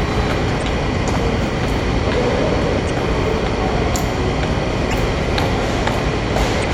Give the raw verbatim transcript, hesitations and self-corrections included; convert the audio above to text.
(no speech)